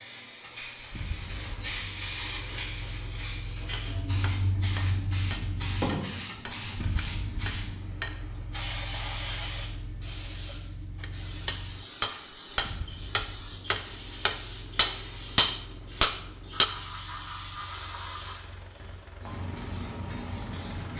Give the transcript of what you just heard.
(no speech)